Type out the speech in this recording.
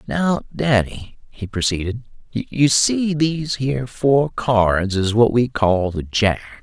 "Now, Daddy," he proceeded, "you see these here 4 cards is what we call the Jack.